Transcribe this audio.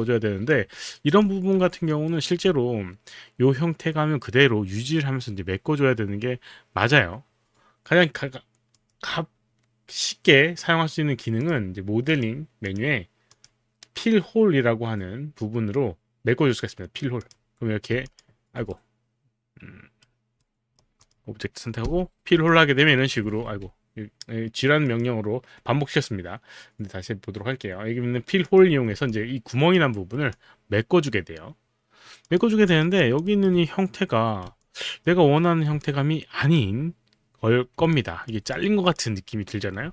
줘야 되는데, 이런 부분 같은 경우는 실제로 요 형태가면 그대로 유지를 하면서 이제 메꿔줘야 되는 게 맞아요. 가장 쉽게 사용할 수 있는 기능은 이제 모델링 메뉴에 필홀이라고 하는 부분으로 메꿔줄 수가 있습니다. 필홀. 그럼 이렇게 오브젝트 선택하고 필홀 하게 되면 이런 식으로 지란 명령으로 반복시켰습니다. 근데 다시 보도록 할게요. 여기 있는 필홀 이용해서 이제 이 구멍이 난 부분을 메꿔주게 돼요. 메꿔주게 되는데, 여기 있는 이 형태가 내가 원하는 형태감이 아닌 걸 겁니다. 이게 잘린 것 같은 느낌이 들잖아요.